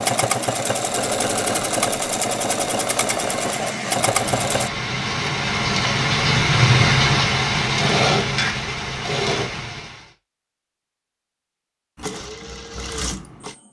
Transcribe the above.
(no speech)